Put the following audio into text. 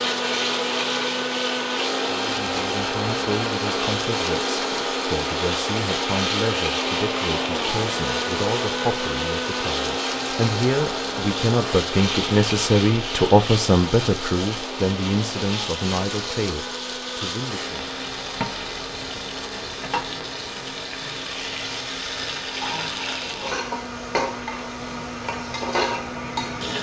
Golden Castle with his confederates, for the Wessie had found leisure to decorate his person with all the foppery of the time. And here we cannot but think it necessary to offer some better proof than the incidents of an idle tale, to vindicate.